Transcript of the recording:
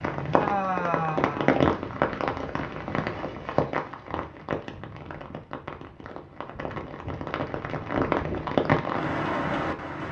(no speech)